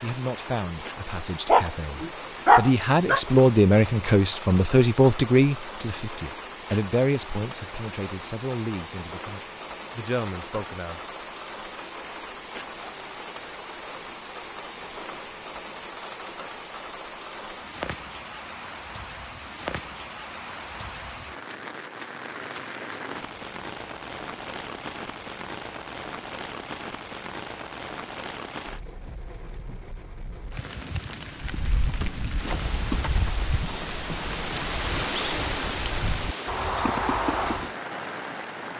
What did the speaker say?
He had not found a passage to Cathay, but he had explored the American coast from the 34th degree to the 50th, and at various points had penetrated several leagues into the country. The gentleman spoke aloud.